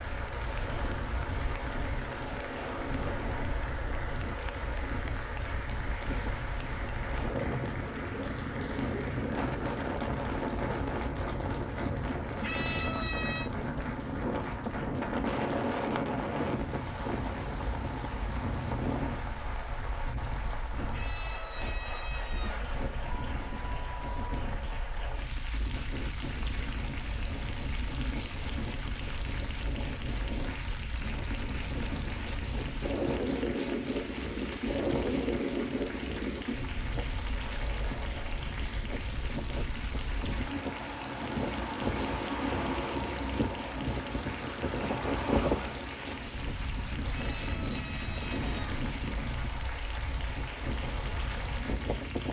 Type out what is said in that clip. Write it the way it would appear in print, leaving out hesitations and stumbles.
(no speech)